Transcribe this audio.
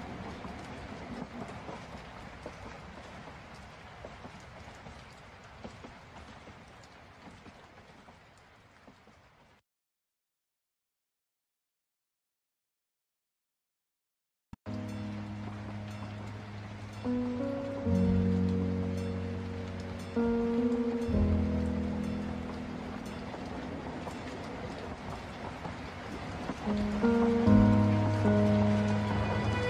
(no speech)